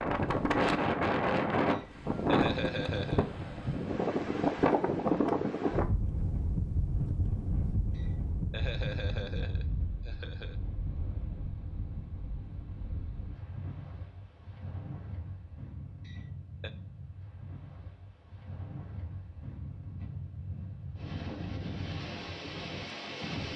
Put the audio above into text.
(no speech)